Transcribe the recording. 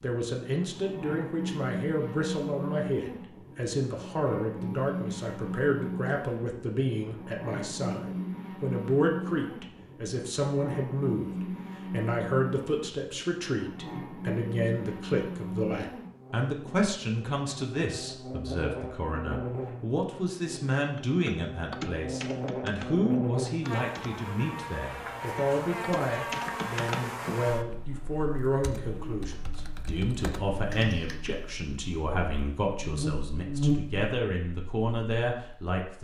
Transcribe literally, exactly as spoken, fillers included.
There was an instant during which my hair bristled on my head, as in the horror of the darkness I prepared to grapple with the being at my side, when a board creaked as if someone had moved, and I heard the footsteps retreat, and again the click of the latch. And the question comes to this, observed the coroner. What was this man doing at that place, and who was he likely to meet there? If all be quiet, then, well, you form your own conclusions. Doomed to offer any objection to your having got yourselves mixed together in the corner there, like